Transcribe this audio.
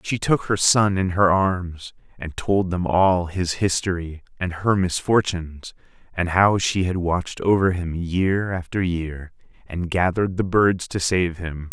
She took her son in her arms and told them all his history and her misfortunes, and how she had watched over him year after year and gathered the birds to save him,